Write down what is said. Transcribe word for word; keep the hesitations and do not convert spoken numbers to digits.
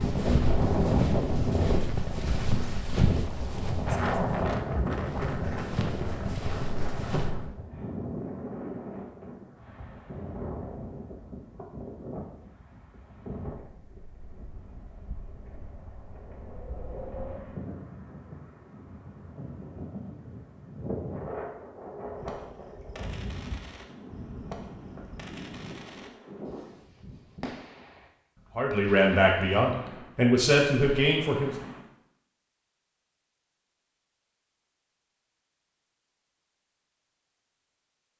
Hardly ran back beyond, and was said to have gained for him.